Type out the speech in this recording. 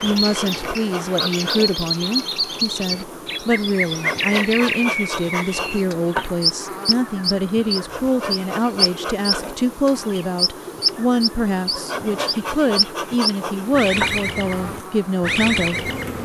"You mustn't please let me intrude upon you," he said. "But really, I am very interested in this queer old place. Nothing but a hideous cruelty and outrage to ask too closely about. One, perhaps, which he could, even if he would, poor fellow, give no account of."